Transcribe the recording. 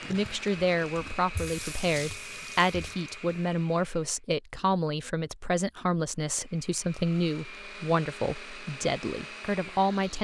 The mixture there were properly prepared. Added heat would metamorphose it calmly from its present harmlessness into something new, wonderful, deadly. Of all my